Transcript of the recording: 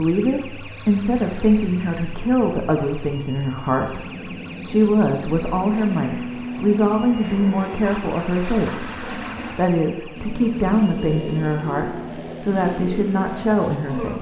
Believe it? Instead of thinking how to kill the ugly things in her heart, she was, with all her might, resolving to be more careful of her face. That is, to keep down the things in her heart so that they should not show in her face.